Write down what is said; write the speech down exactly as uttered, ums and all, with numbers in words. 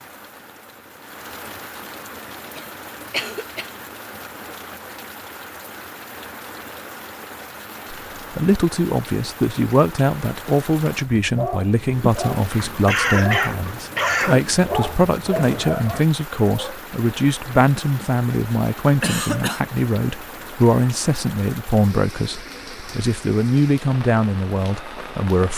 A little too obvious that he worked out that awful retribution by licking butter off his blood-stained hands. I accept as products of nature and things of course a reduced bantam family of my acquaintance on Hackney Road who are incessantly at the pawnbrokers, as if they were newly come down in the world and were afraid